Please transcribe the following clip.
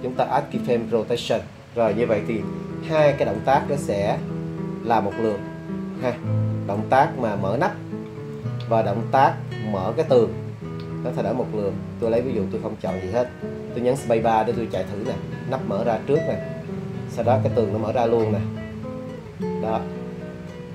chúng ta Active Rotation. Rồi như vậy thì hai cái động tác đó sẽ là một lượt ha. Động tác mà mở nắp và động tác mở cái tường nó thay đổi một lượt. Tôi lấy ví dụ tôi không chọn gì hết, tôi nhấn spacebar để tôi chạy thử nè. Nắp mở ra trước nè, sau đó cái tường nó mở ra luôn nè. Đó,